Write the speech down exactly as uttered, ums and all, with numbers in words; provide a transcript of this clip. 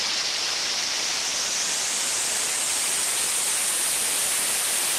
(no speech)